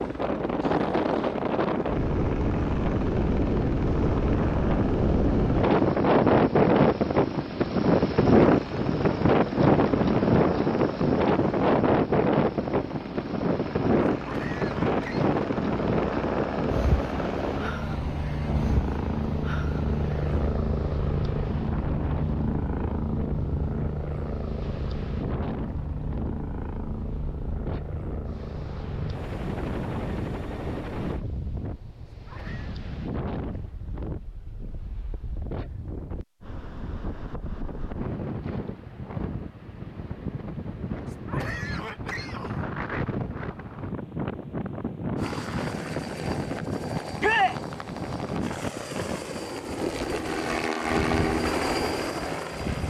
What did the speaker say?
(no speech)